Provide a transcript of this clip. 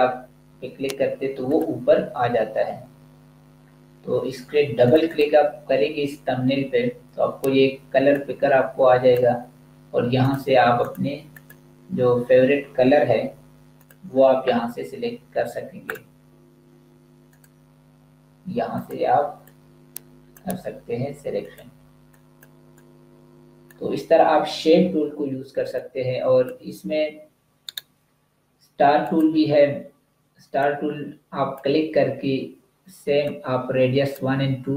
आप पे क्लिक करते तो वो ऊपर आ जाता है। तो इसके डबल क्लिक आप करेंगे इस थंबनेल पे तो आपको ये कलर पिकर आपको आ जाएगा और यहाँ से आप अपने जो फेवरेट कलर है वो आप यहाँ से सिलेक्ट कर सकेंगे। यहाँ से आप कर सकते हैं सिलेक्शन। तो इस तरह आप शेप टूल को यूज कर सकते हैं और इसमें स्टार टूल भी है। स्टार टूल आप क्लिक करके सेम आप रेडियस 1 और 2